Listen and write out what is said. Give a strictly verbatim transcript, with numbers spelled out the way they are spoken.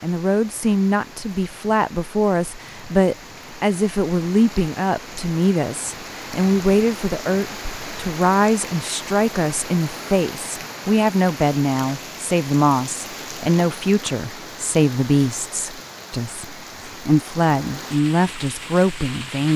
and the road seemed not to be flat before us, but as if it were leaping up to meet us, and we waited for the earth to rise and strike us in the face. We have no bed now, save the moss, and no future, save the beasts. And fled and left us groping vainly.